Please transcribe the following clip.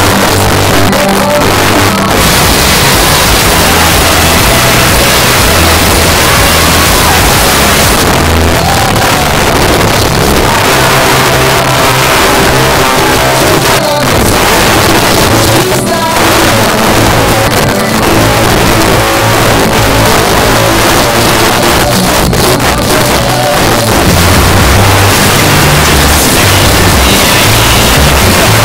(no speech)